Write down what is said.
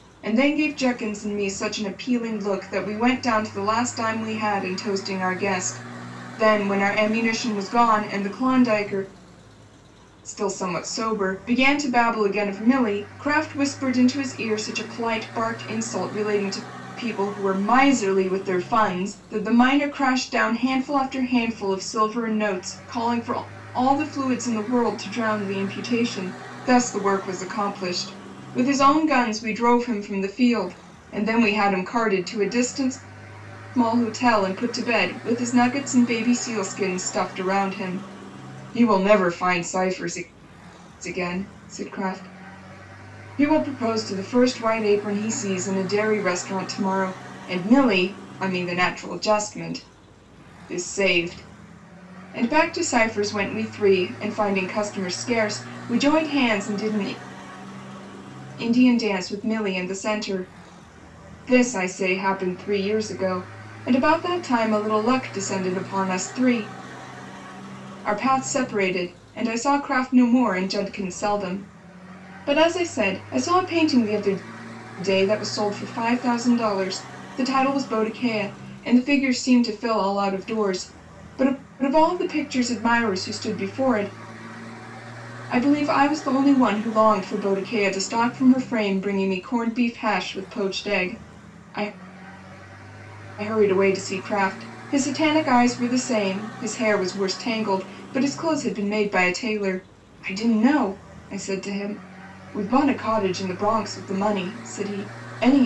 and then gave Judkins and me such an appealing look that we went down to the last dime we had in toasting our guest. Then, when our ammunition was gone and the Klondiker, still somewhat sober, began to babble again of Millie, Kraft whispered into his ear such a polite barked insult relating to people who were miserly with their funds, that the miner crashed down handful after handful of silver and notes, calling for all the fluids in the world to drown the imputation. Thus the work was accomplished. With his own guns we drove him from the field, and then we had him carted to a distant small hotel and put to bed, with his nuggets and baby sealskins stuffed around him. "He will never find ciphers again," said Kraft. "He will propose to the first white apron he sees in a dairy restaurant tomorrow, and Millie, the natural adjustment, is saved." And back to ciphers went we three, and finding customers scarce, we joined hands and did an Indian dance with Millie in the center. This, I say, happened 3 years ago, and about that time a little luck descended upon us three. Our paths separated, and I saw Kraft no more and Judkins seldom. But as I said, I saw a painting the other day that was sold for $5,000. The title was Boadicea, and the figures seemed to fill all out of doors. But of all the picture's admirers who stood before it, I believe I was the only one who longed for Boadicea to stalk from her frame, bringing me corned beef hash with poached egg. I hurried away to see Kraft. His satanic eyes were the same, his hair was worse tangled, but his clothes had been made by a tailor. "I didn't know," I said to him. "We bought a cottage in the Bronx with the money," said he.